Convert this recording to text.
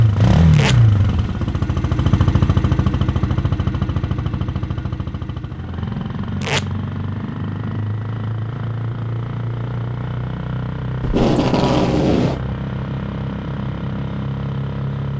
(no speech)